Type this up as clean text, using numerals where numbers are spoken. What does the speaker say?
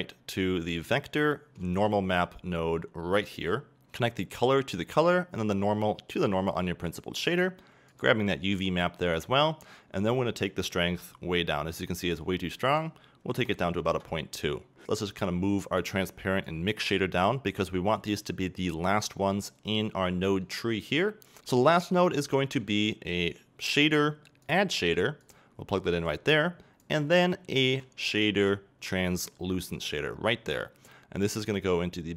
to the vector normal map node right here. Connect the color to the color and then the normal to the normal on your principled shader, grabbing that UV map there as well. And then we're going to take the strength way down. As you can see, it's way too strong. We'll take it down to about a 0.2. Let's just kind of move our transparent and mix shader down because we want these to be the last ones in our node tree here. So the last node is going to be a shader add shader. We'll plug that in right there. And then a shader translucent shader right there. And this is going to go into the